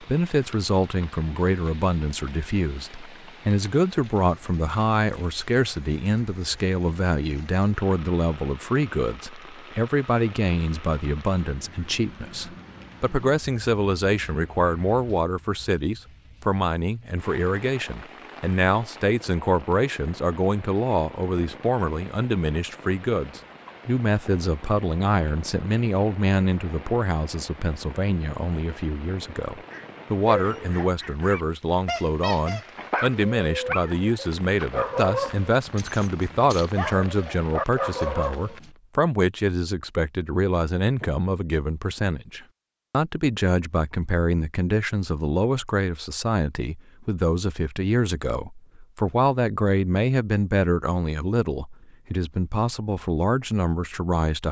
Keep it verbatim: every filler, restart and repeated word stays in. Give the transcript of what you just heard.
benefits resulting from greater abundance are diffused, and as goods are brought from the high or scarcity end of the scale of value down toward the level of free goods, everybody gains by the abundance and cheapness. But progressing civilization required more water for cities, for mining, and for irrigation, and now states and corporations are going to law over these formerly undiminished free goods. New methods of puddling iron sent many old men into the poorhouses of Pennsylvania only a few years ago. The water in the western rivers long flowed on, undiminished by the uses made of it. Thus, investments come to be thought of in terms of general purchasing power, from which it is expected to realize an income of a given percentage. Not to be judged by comparing the conditions of the lowest grade of society with those of fifty years ago, for while that grade may have been bettered only a little, it has been possible for large numbers to rise to